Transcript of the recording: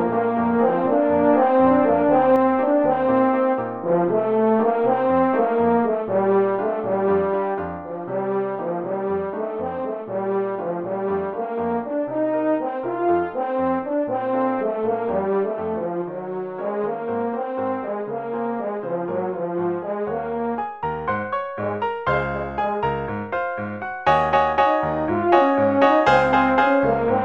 (no speech)